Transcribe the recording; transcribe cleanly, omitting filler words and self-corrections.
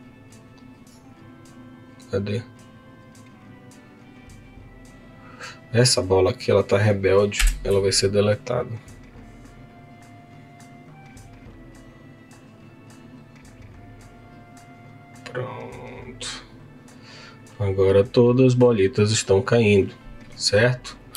Cadê? Essa bola aqui, ela tá rebelde, ela vai ser deletada. Pronto. Agora todas as bolitas estão caindo, certo?